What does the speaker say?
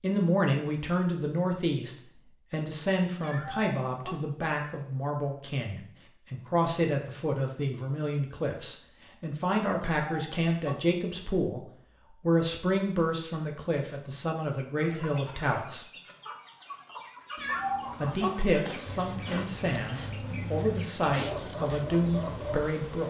In the morning we turn to the northeast and descend from Kaibab to the back of Marble Canyon, and cross it at the foot of the Vermilion Cliffs, and find our packers camped at Jacob's Pool, where a spring bursts from the cliff at the summit of the great hill of Taos. A deep pit sunk in the sand over the site of a dune-buried brook